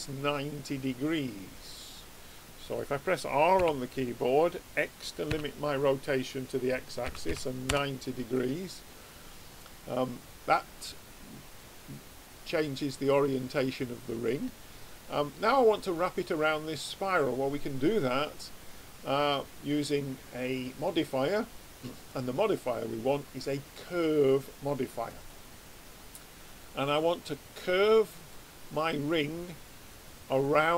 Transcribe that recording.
90 degrees. So if I press R on the keyboard, X to limit my rotation to the X-axis and 90 degrees, that changes the orientation of the ring. Now I want to wrap it around this spiral. Well, we can do that using a modifier, and the modifier we want is a curve modifier. And I want to curve my ring around